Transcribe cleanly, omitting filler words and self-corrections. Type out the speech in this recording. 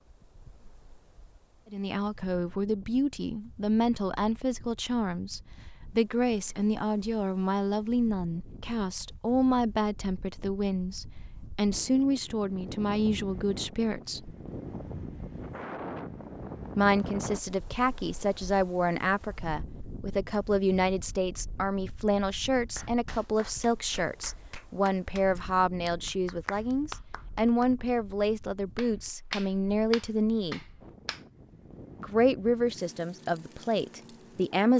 In the alcove were the beauty, the mental and physical charms, the grace and the ardor of my lovely nun cast all my bad temper to the winds, and soon restored me to my usual good spirits. Mine consisted of khaki such as I wore in Africa, with a couple of United States Army flannel shirts and a couple of silk shirts, one pair of hobnailed shoes with leggings, and one pair of laced leather boots coming nearly to the knee. Great river systems of the plate, the Amazon